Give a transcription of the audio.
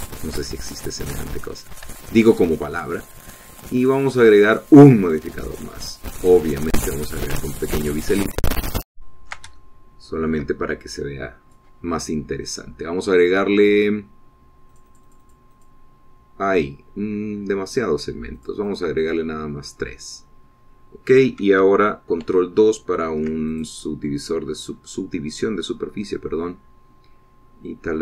No sé si existe semejante cosa. Digo como palabra. Y vamos a agregar un modificador más. Obviamente vamos a agregar un pequeño biselito. Solamente para que se vea más interesante. Vamos a agregarle... Ahí, demasiados segmentos. Vamos a agregarle nada más 3. Ok, y ahora control 2 para un subdivisor de subdivisión de superficie, perdón. Y tal